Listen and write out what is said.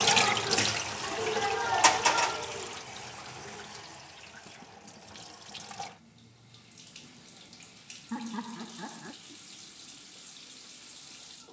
(no speech)